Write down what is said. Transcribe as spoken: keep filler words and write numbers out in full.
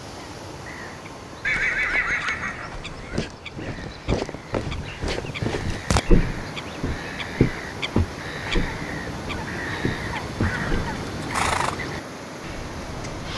(no speech)